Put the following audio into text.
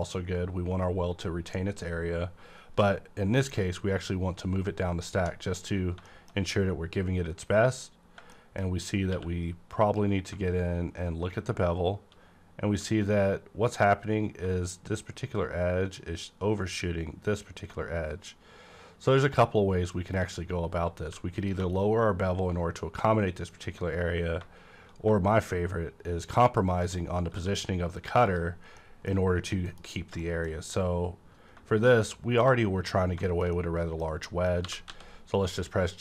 also good. We want our well to retain its area, but in this case we actually want to move it down the stack just to ensure that we're giving it its best. And we see that we probably need to get in and look at the bevel, and we see that what's happening is this particular edge is overshooting this particular edge. So there's a couple of ways we can actually go about this. We could either lower our bevel in order to accommodate this particular area, or my favorite is compromising on the positioning of the cutter in order to keep the area. So for this, we already were trying to get away with a rather large wedge. So let's just press